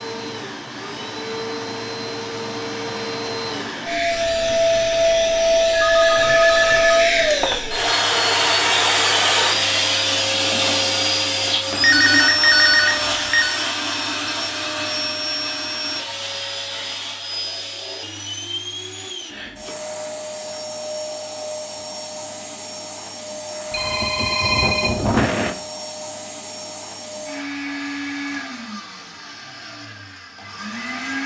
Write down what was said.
(no speech)